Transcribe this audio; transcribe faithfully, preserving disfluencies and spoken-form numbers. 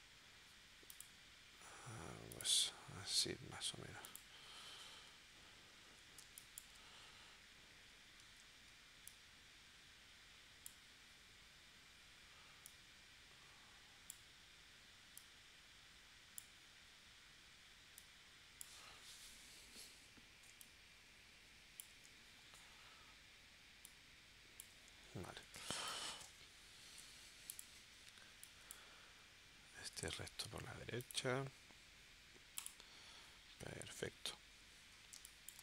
Pues así más o menos. Vale. Este resto por la derecha. Perfecto.